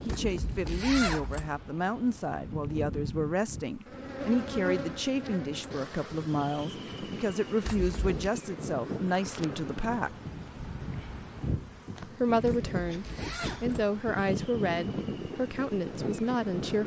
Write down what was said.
He chased Fidilini over half the mountainside while the others were resting, and he carried the chafing dish for a couple of miles because it refused to adjust itself nicely to the pack. Her mother returned, and though her eyes were red, her countenance was not uncheerful.